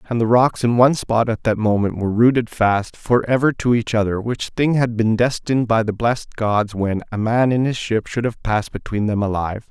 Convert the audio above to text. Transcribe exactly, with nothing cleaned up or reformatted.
and the rocks in one spot at that moment were rooted fast forever to each other, which thing had been destined by the blessed gods when a man in his ship should have passed between them alive.